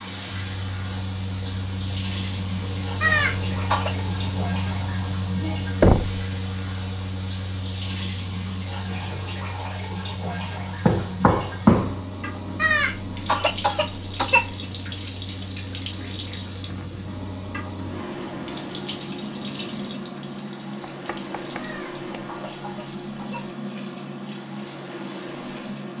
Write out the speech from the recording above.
(no speech)